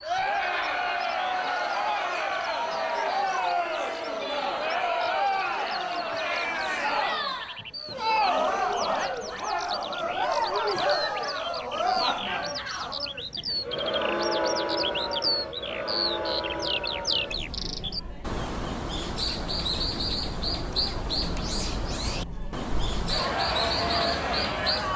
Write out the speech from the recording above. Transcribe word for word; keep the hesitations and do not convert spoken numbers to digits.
(no speech)